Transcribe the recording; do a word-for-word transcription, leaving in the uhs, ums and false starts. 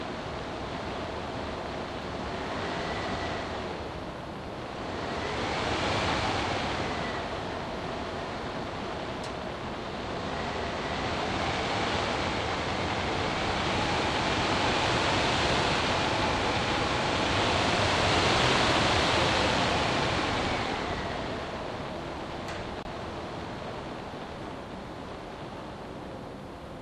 (no speech)